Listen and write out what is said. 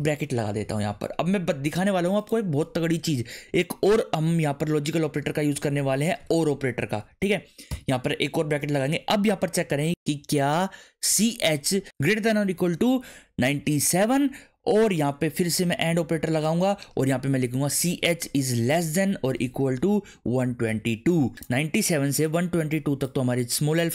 Bracket लगा देता हूँ यहाँ पर। अब मैं दिखाने वाला हूँ आपको एक बहुत तगड़ी चीज़, एक और हम यहाँ पर लॉजिकल ऑपरेटर का यूज़ करने वाले हैं, और ऑपरेटर का, ठीक है। यहाँ पर एक और ब्रैकेट लगाएंगे। अब यहाँ पर चेक करें कि क्या CH ग्रेटर देन और इक्वल टू 97, और यहाँ पे फिर से मैं एंड ऑपरेटर लगाऊंगा और यहाँ पे मैं लिखूंगा CH इज लेस देन और इक्वल टू 122। 97 से 122 तक तो हमारी स्मॉल